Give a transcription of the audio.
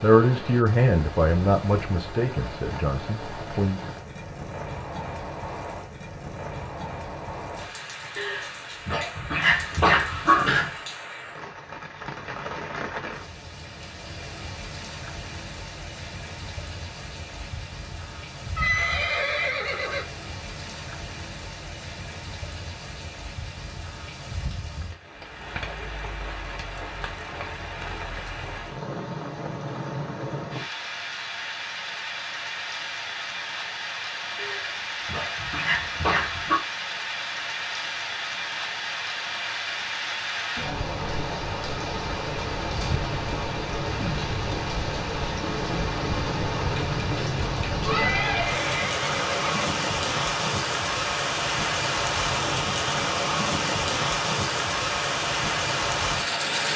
"There it is to your hand, if I am not much mistaken," said Johnson.